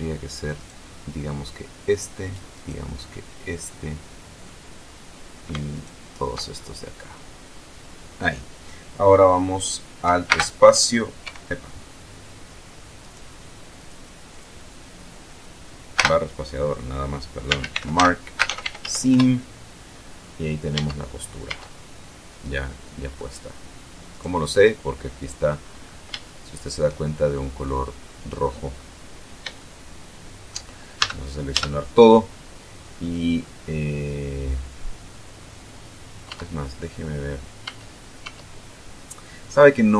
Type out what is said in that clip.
tendría que ser, digamos que este y todos estos de acá. Ahí. Ahora vamos al espacio. Barra espaciador, nada más, perdón. Mark Sim. Y ahí tenemos la postura ya puesta. ¿Cómo lo sé? Porque aquí está, si usted se da cuenta, de un color rojo. Vamos a seleccionar todo y es más, déjeme ver. Sabe que no